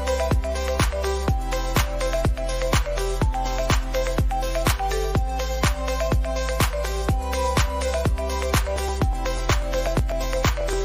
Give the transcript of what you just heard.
(no speech)